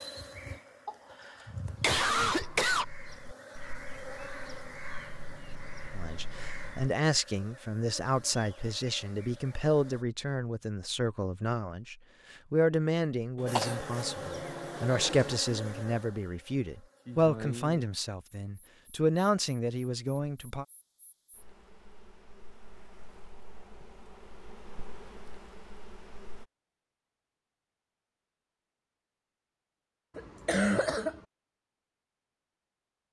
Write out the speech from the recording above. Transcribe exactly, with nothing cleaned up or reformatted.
And asking from this outside position to be compelled to return within the circle of knowledge, we are demanding what is impossible, and our skepticism can never be refuted. Well confined himself, then, to announcing that he was going to po-